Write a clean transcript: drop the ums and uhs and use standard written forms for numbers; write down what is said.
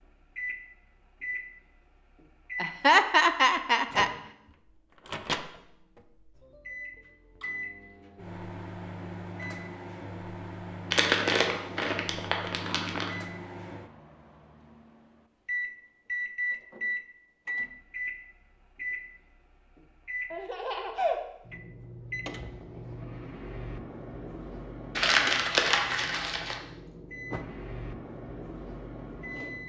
(no speech)